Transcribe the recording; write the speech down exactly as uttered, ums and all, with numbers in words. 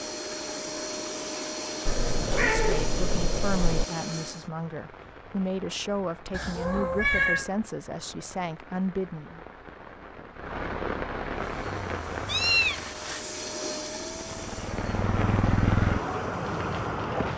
Straight, looking firmly at Missus Munger, who made a show of taking a new grip of her senses as she sank unbidden.